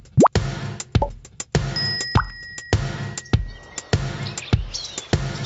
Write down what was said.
(no speech)